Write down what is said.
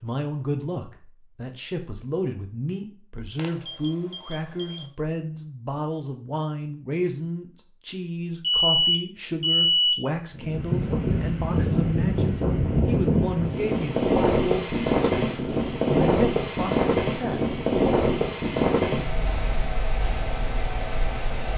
To my own good luck, that ship was loaded with meat, preserved food, crackers, breads, bottles of wine, raisins, cheese, coffee, sugar, wax candles, and boxes of matches. He was the one who gave me the 5 gold pieces for the magnificent box of the cat.